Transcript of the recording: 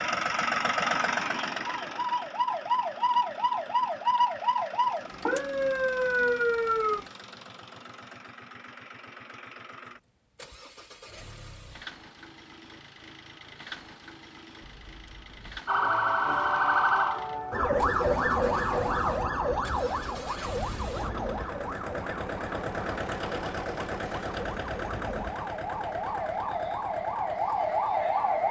(no speech)